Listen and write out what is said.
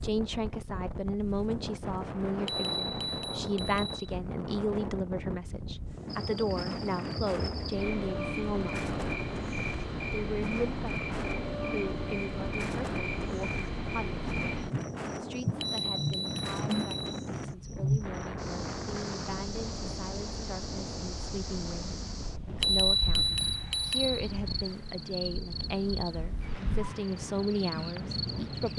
Jane shrank aside, but in a moment she saw a familiar figure. She advanced again and eagerly delivered her message. At the door, now closed, Jane gave a single knock. They were in mid-fight, who, in regarding her, walked into the patio. Streets that had been paved by people since early morning were being abandoned to silence and darkness and sweeping rain. No account. Here it had been a day like any other, consisting of so many hours, each